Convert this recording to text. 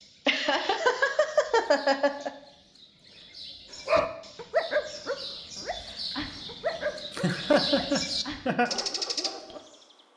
(no speech)